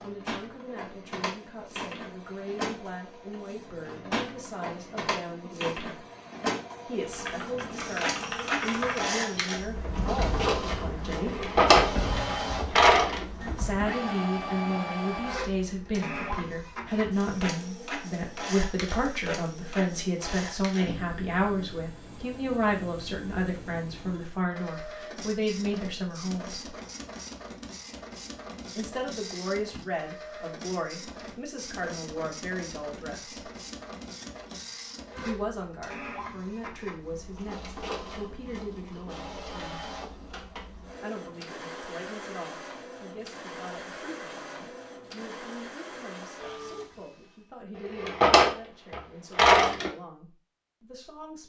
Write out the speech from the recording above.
On the trunk of an apple tree he caught sight of a gray and black and white bird about the size of Downy the Woodpecker. "He is Speckles the Scarlet, and he is really a miracle at all," replied Jenny. Sad indeed and lonely would these days have been for Peter had it not been that with the departure of the friends he had spent so many happy hours with came the arrival of certain other friends from the far north where they had made their summer homes. Instead of the glorious red of glory, Mrs. Cardinal wore a very dull dress. He was on guard, for in that tree was his nest, though Peter did ignore it at the time. I don't believe it was politeness at all. I guess he thought it a truth of mine, and he did tell himself so full that he thought he didn't even have that cherry, and so passed it along. The song